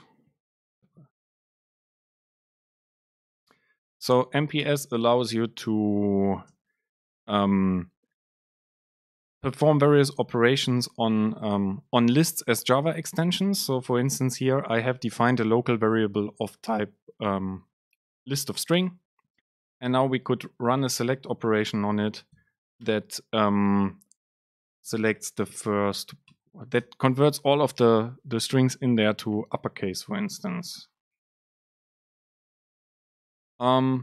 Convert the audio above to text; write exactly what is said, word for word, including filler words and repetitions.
So M P S allows you to um, perform various operations on, um, on lists as Java extensions. So for instance, here I have defined a local variable of type um, list of string. And now we could run a select operation on it that um, selects the first, that converts all of the, the strings in there to uppercase, for instance. Um,